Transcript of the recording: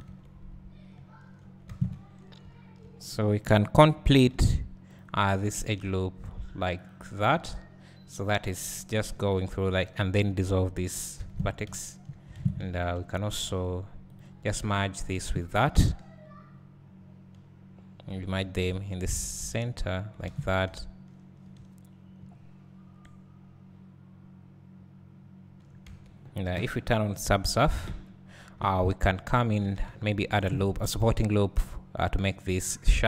So we can complete this edge loop like that. So that is just going through like, and then dissolve this vertex, and we can also just merge this with that. We merge them in the center like that. And if we turn on subsurf, we can come in, maybe add a loop, a supporting loop to make this sharp.